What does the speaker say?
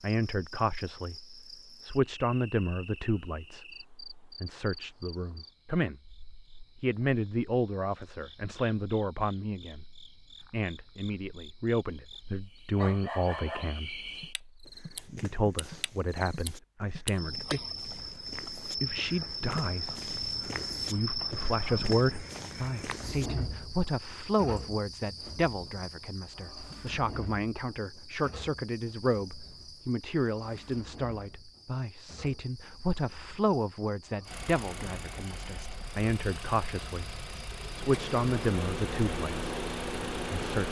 I entered cautiously, switched on the dimmer of the tube lights, and searched the room. "Come in," he admitted the older officer, and slammed the door upon me again, and immediately reopened it. "They're doing all they can." He told us what had happened. I stammered. If she dies, will you flash us word?" By Satan, what a flow of words that devil driver can muster. The shock of my encounter short-circuited his robe. He materialized in the starlight. By Satan, what a flow of words that devil driver can muster. I entered cautiously, switched on the dimmer of the tube lights, and searched